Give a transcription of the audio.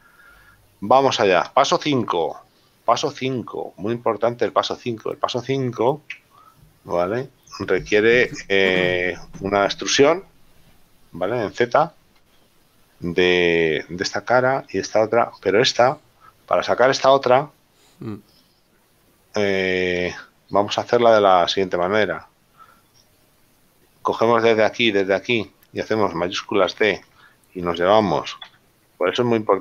Vamos allá. Paso 5. Paso 5. Muy importante el paso 5. El paso 5, ¿vale? Requiere una extrusión, ¿vale? En Z de esta cara y esta otra. Pero esta, para sacar esta otra, vamos a hacerla de la siguiente manera. Cogemos desde aquí y hacemos mayúsculas D y nos llevamos. Por eso es muy importante.